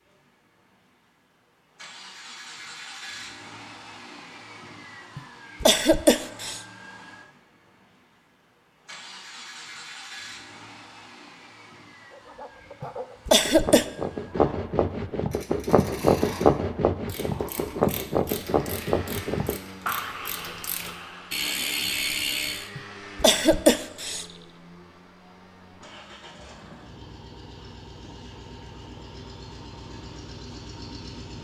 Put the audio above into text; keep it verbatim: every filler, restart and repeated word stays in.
(no speech)